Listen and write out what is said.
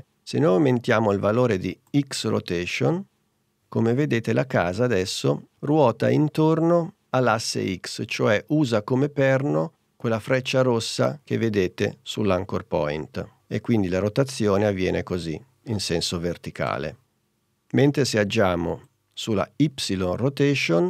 Se noi aumentiamo il valore di X rotation, come vedete la casa adesso ruota intorno all'asse X, cioè usa come perno quella freccia rossa che vedete sull'anchor point, e quindi la rotazione avviene così, in senso verticale. Mentre se agiamo sulla Y rotation,